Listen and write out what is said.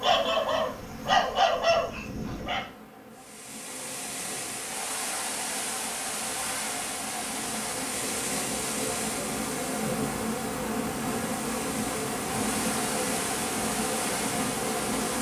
(no speech)